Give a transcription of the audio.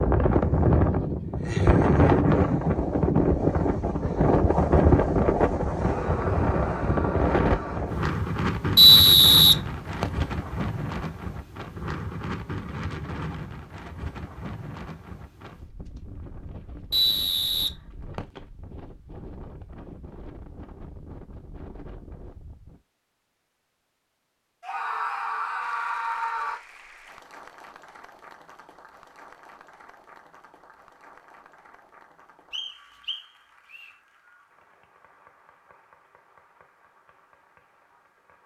(no speech)